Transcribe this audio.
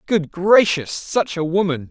Good gracious, such a woman!